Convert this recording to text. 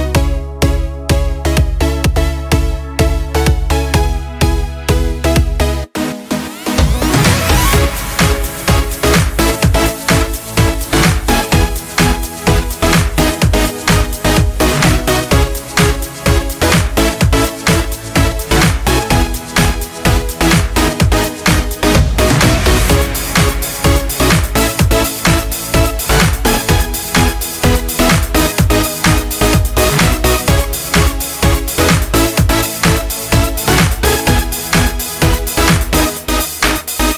(no speech)